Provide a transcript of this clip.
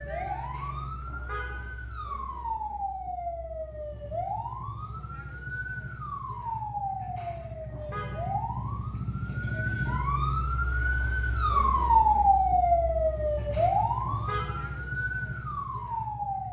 (no speech)